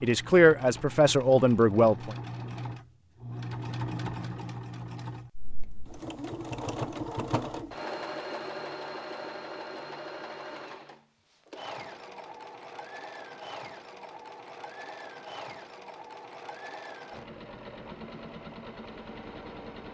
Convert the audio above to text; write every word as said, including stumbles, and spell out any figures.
It is clear, as Professor Oldenburg well pointed.